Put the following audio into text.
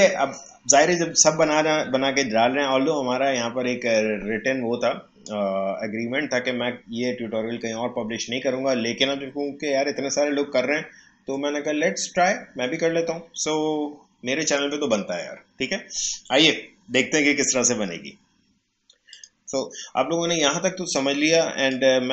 अब जाहिर है जब सब बना के डाल रहे हैं, ऑल्दो हमारा यहाँ पर एक रिटन वो था एग्रीमेंट था कि मैं ये ट्यूटोरियल कहीं और पब्लिश नहीं करूँगा, लेकिन अब क्योंकि यार इतने सारे लोग कर रहे हैं तो मैंने कहा लेट्स ट्राई, मैं भी कर लेता हूँ। सो मेरे चैनल पे तो बनता है यार, ठीक है। आइए देखते हैं कि किस तरह से बनेगी। सो आप लोगों ने यहाँ तक तो समझ लिया एंड